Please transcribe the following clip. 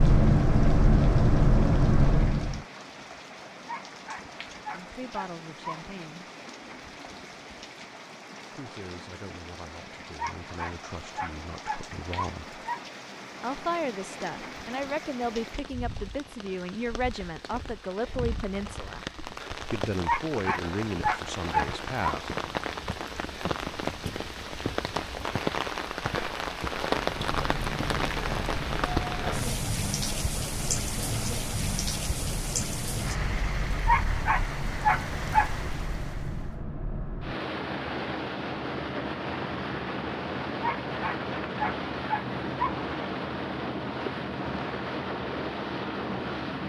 And 2 bottles of champagne. Truth is, I don't know what I ought to do. I can only trust you not to put me wrong. I'll fire this stuff, and I reckon they'll be picking up the bits of you and your regiment off the Gallipoli Peninsula. You've been employed and ringing it for some days past.